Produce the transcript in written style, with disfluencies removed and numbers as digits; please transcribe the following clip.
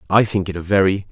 I think it a very